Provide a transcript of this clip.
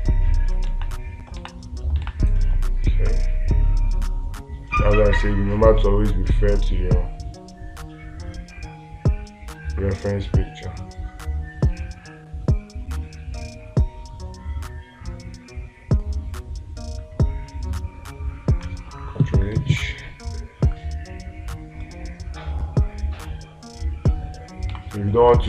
As I say, remember to always refer to your reference picture. Ctrl H. If you don't want to